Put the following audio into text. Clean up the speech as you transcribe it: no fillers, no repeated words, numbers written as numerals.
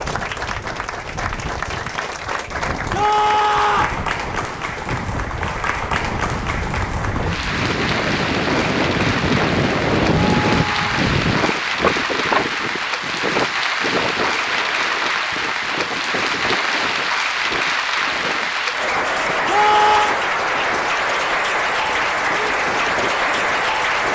(no speech)